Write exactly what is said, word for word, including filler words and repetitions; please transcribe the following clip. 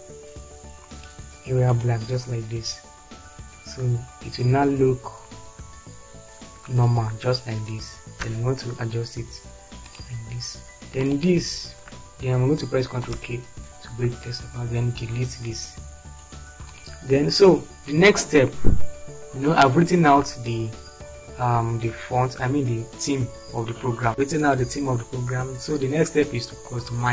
area black, just like this. So it will now look normal, just like this. Then I'm going to adjust it like this. Then this, then I'm going to press Control K to break text apart, then delete this. Then so the next step, you know, I've written out the um the font, I mean the theme of the program, written out the theme of the program. So the next step is to customize